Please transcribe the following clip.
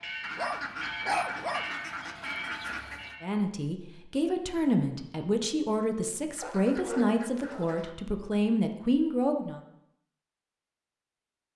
Vanity gave a tournament at which he ordered the 6 bravest knights of the court to proclaim that Queen Grognon